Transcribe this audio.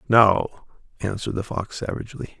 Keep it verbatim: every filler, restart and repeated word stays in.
"No," answered the fox savagely.